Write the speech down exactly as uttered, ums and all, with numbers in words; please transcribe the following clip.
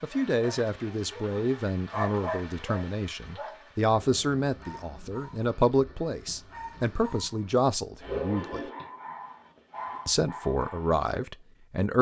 A few days after this brave and honorable determination, the officer met the author in a public place and purposely jostled him rudely. Sent for arrived and